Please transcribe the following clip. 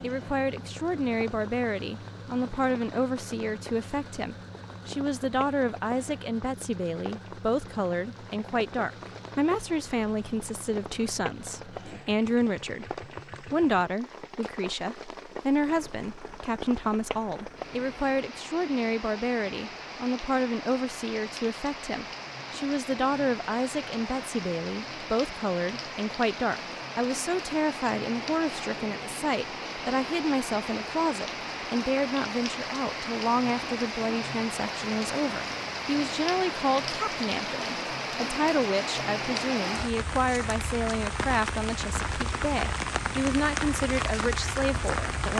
It required extraordinary barbarity on the part of an overseer to effect him. She was the daughter of Isaac and Betsy Bailey, both colored and quite dark. My master's family consisted of 2 sons, Andrew and Richard, 1 daughter, Lucretia, and her husband, Captain Thomas Auld. It required extraordinary barbarity on the part of an overseer to effect him. She was the daughter of Isaac and Betsy Bailey, both colored and quite dark. I was so terrified and horror-stricken at the sight that I hid myself in a closet and dared not venture out till long after the bloody transaction was over. He was generally called Captain Anthony, a title which, I presume, he acquired by sailing a craft on the Chesapeake Bay. He was not considered a rich slaveholder, but